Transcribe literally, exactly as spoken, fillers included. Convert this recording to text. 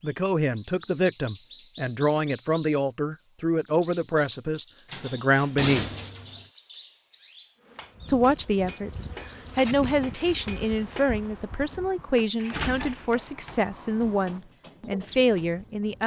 The Kohen took the victim and, drawing it from the altar, threw it over the precipice to the ground beneath. To watch the efforts, had no hesitation in inferring that the personal equation counted for success in the one and failure in the other.